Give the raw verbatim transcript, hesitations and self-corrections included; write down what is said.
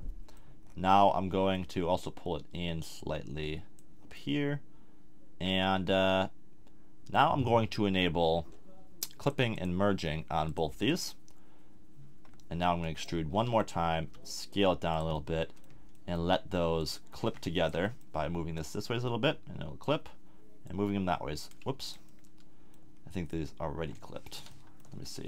Now I'm going to also pull it in slightly up here. And uh, now I'm going to enable clipping and merging on both these. And now I'm going to extrude one more time, scale it down a little bit, and let those clip together by moving this this way a little bit, and it'll clip, and moving them that way. Whoops. I think these are already clipped. Let me see.